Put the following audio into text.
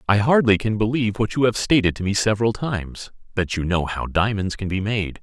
I hardly can believe what you have stated to me several times, that you know how diamonds can be made.